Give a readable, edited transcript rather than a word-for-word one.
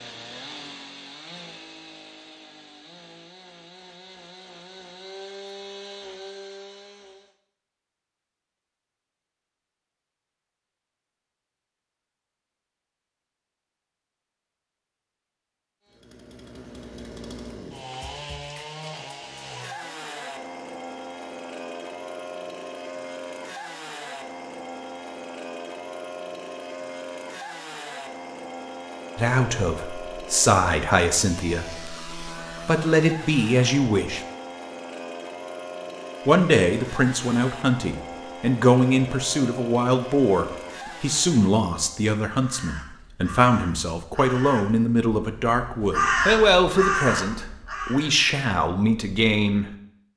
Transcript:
Out of, sighed Hyacinthia, but let it be as you wish. One day the prince went out hunting, and going in pursuit of a wild boar, he soon lost the other huntsmen, and found himself quite alone in the middle of a dark wood. Well, for the present, we shall meet again.